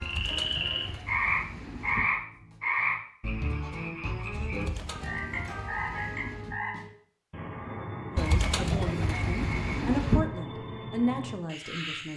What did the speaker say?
And of Portland, a naturalized Englishman.